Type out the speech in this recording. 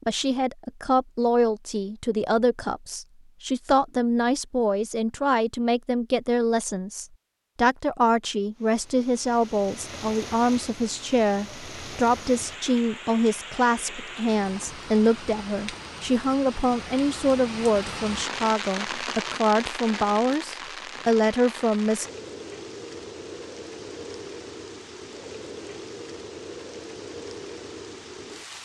but she had a cub loyalty to the other cubs. She thought them nice boys and tried to make them get their lessons. Dr. Archie rested his elbows on the arms of his chair, dropped his chin on his clasped hands, and looked at her. She hung upon any sort of word from Chicago, a card from Bowers, a letter from Miss...